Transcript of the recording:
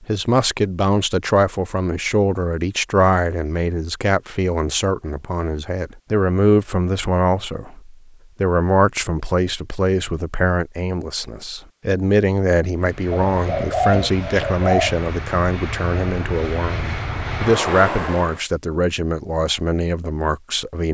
His musket bounced a trifle from his shoulder at each stride and made his cap feel uncertain upon his head. They removed from this one also. They were marched from place to place with apparent aimlessness. Admitting that he might be wrong, a frenzied declamation of the kind would turn him into a worm. With this rapid march that the regiment lost many of the marks of a